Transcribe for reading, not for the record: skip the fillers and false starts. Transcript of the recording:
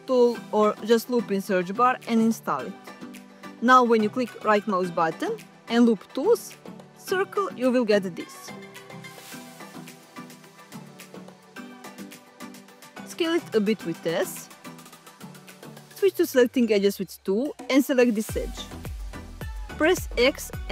tool or just loop in search bar and install it. Now when you click right mouse button and loop tools, circle, you will get this. Scale it a bit with S. Switch to selecting edges with 2 and select this edge. Press X